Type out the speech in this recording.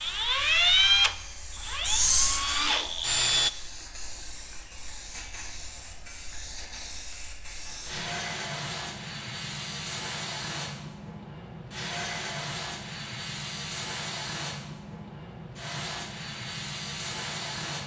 (no speech)